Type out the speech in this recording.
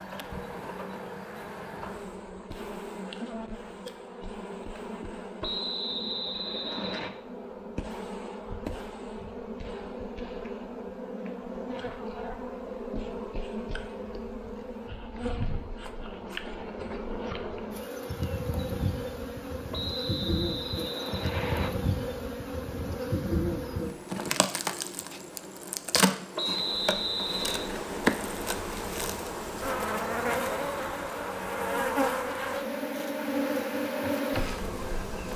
(no speech)